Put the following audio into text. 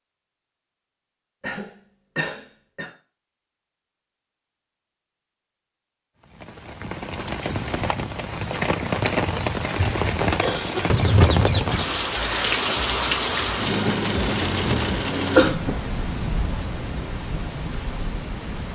(no speech)